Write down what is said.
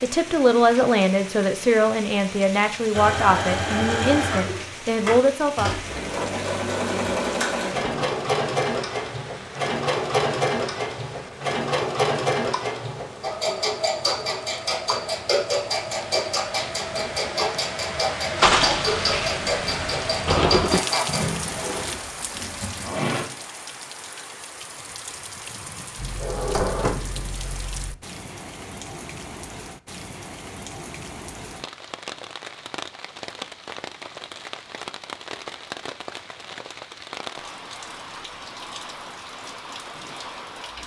It tipped a little as it landed so that Cyril and Anthea naturally walked off it, and in an instant it had rolled itself up.